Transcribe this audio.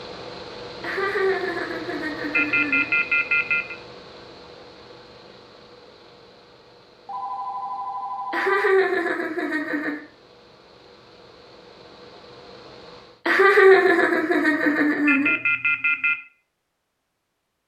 (no speech)